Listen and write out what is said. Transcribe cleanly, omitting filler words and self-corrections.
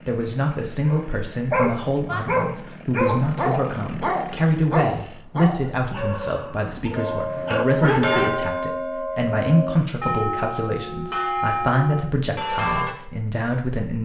There was not a single person in the whole audience who was not overcome, carried away, lifted out of himself by the speaker's word, resolutely attacked it, and by incontricable calculations, I find that a projectile endowed with an